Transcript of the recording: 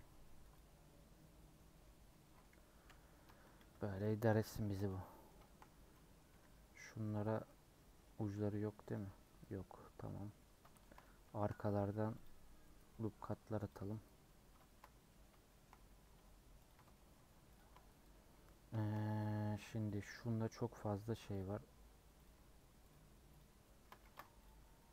Böyle idare etsin bizi bu. Şunlara uçları yok değil mi? Yok. Tamam. Arkalardan loop katlar atalım. Şimdi şunda çok fazla şey var.